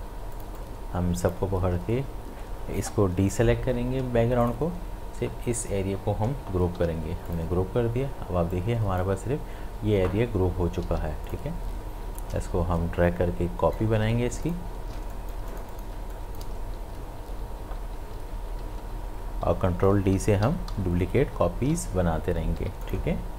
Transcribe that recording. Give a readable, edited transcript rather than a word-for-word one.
हम सबको पकड़ के इसको डीसेलेक्ट करेंगे बैकग्राउंड को, सिर्फ इस एरिया को हम ग्रुप करेंगे। हमने ग्रुप कर दिया। अब आप देखिए हमारे पास सिर्फ ये एरिया ग्रुप हो चुका है, ठीक है। इसको हम ड्रैग करके कॉपी बनाएंगे इसकी, और कंट्रोल डी से हम डुप्लीकेट कॉपीज़ बनाते रहेंगे, ठीक है।